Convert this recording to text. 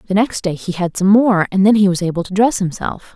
The next day he had some more, and then he was able to dress himself.